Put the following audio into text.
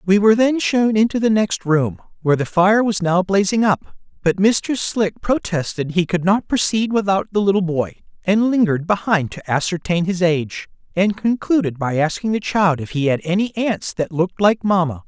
We were then shown into the next room, where the fire was now blazing up, but Mr. Slick protested he could not proceed without the little boy, and lingered behind to ascertain his age, and concluded by asking the child if he had any aunts that looked like Mamma.